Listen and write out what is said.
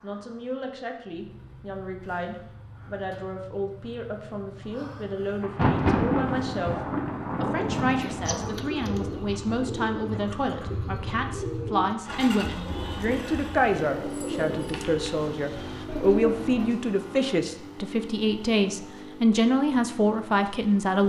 "Not a mule exactly," Jan replied, "but I drove old Pier up from the field with a load of wheat all by myself." A French writer says the 3 animals that waste most time over their toilet are cats, flies, and women. "Drink to the Kaiser," shouted the first soldier, "or we'll feed you to the fishes." To 58 days, and generally has 4 or 5 kittens at a